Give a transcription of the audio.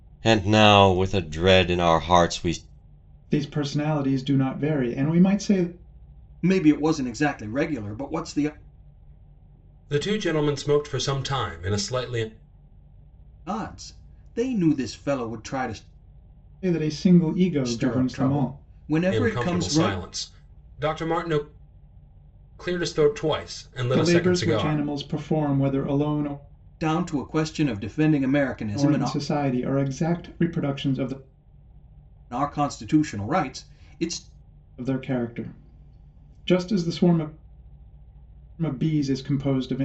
And now, with a dread in our hearts, These personalities do not vary, and we might say... Maybe it wasn't exactly regular, but what's the... The two gentlemen smoked for some time in a slightly... Odds. They knew this fellow would try to... Say that a single ego governs them all. Whenever it comes... silence. Dr. Martineau cleared his throat twice and lit a second cigar. The labors which animals perform, whether alone or... down to a question of defending Americanism and society, are exact reproductions of our constitutional rights. It's of their character. Just as the swarm of bees is composed of